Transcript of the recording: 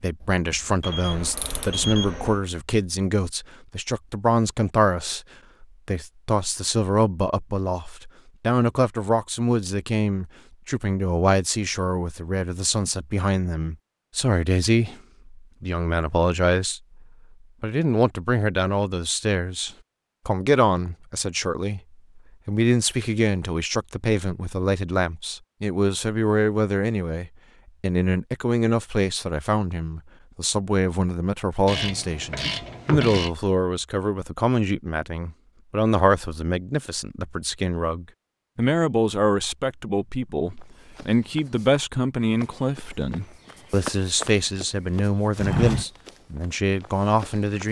They brandished frontal bones, the dismembered quarters of kids and goats. They struck the bronze cantharos. They tossed the silver obba up aloft. Down a cleft of rocks and woods they came, trooping to a wide seashore with the red of the sunset behind them. "Sorry, Daisy," the young man apologized, "but I didn't want to bring her down all those stairs." "Come, get on," I said shortly, and we didn't speak again until we struck the pavement with the lighted lamps. It was February weather anyway, and in an echoing enough place that I found him, the subway of one of the metropolitan stations. The middle of the floor was covered with a common jute matting, but on the hearth was a magnificent leopard skin rug. The Marrables are respectable people, and keep the best company in Clifton. Alyssa's faces had been no more than a glimpse, and then she had gone off into the dream.